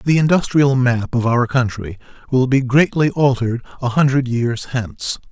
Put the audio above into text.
The industrial map of our country will be greatly altered 100 years hence.